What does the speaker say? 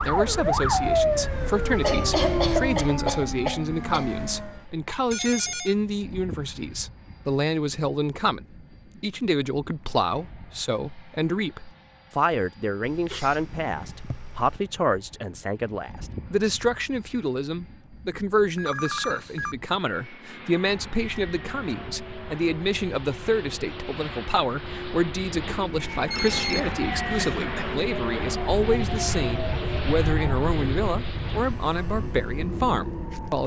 There were sub-associations, fraternities, tradesmen's associations in the communes, and colleges in the universities. The land was held in common. Each individual could plow, sow, and reap. Fired their ringing shot and passed, hotly charged and sank at last. The destruction of feudalism, the conversion of the serf into the commoner, the emancipation of the communes, and the admission of the Third Estate to political power were deeds accomplished by Christianity exclusively. Slavery is always the same, whether in a Roman villa or on a barbarian farm.